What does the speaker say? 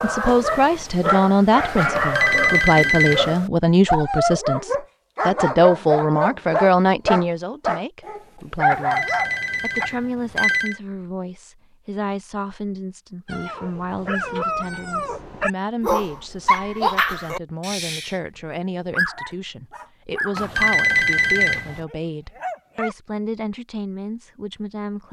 Suppose Christ had gone on that principle, replied Felicia with unusual persistence. That's a doleful remark for a girl 19 years old to make, replied Ross. At the tremulous accents of her voice, his eyes softened instantly from wildness into tenderness. To Madame Page, society represented more than the church or any other institution. It was a power to be feared and obeyed. Very splendid entertainments, which Madame